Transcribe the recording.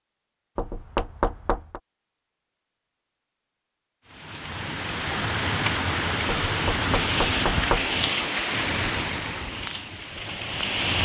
(no speech)